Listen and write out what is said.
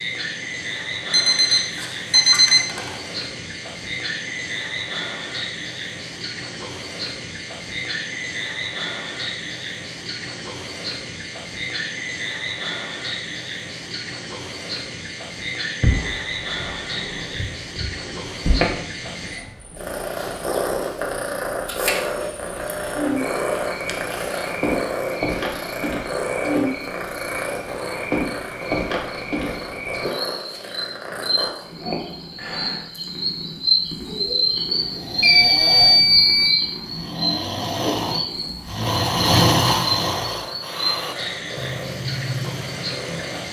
(no speech)